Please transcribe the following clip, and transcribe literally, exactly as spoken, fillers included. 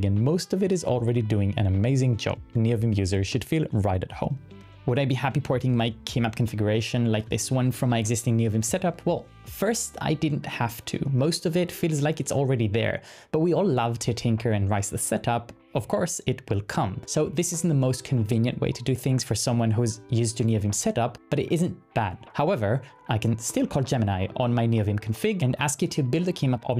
and most of it is already doing an amazing job. NeoVim users should feel right at home. Would I be happy porting my keymap configuration like this one from my existing NeoVim setup? Well, first, I didn't have to. Most of it feels like it's already there, but we all love to tinker and rise the setup. Of course, it will come. So this isn't the most convenient way to do things for someone who's used to NeoVim setup, but it isn't bad. However, I can still call Gemini on my NeoVim config and ask it to build a keymap object